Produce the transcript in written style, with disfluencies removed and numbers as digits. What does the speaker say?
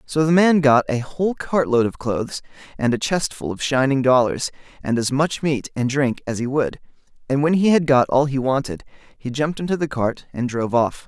So the man got a whole cartload of clothes, and a chest full of shining dollars, and as much meat and drink as he would. And when he had got all he wanted, he jumped into the cart and drove off.